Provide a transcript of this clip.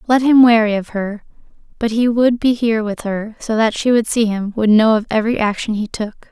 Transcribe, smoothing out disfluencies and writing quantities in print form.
let him wary of her, but he would be here with her, so that she would see him, would know of every action he took.